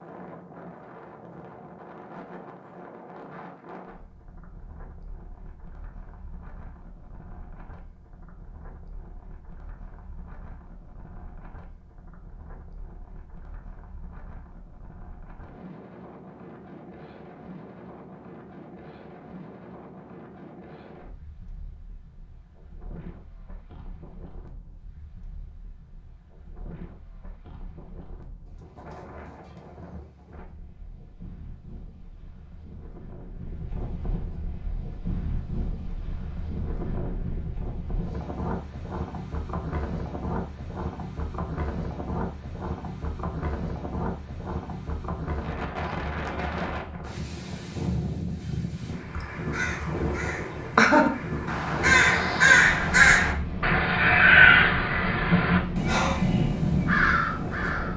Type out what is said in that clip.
(no speech)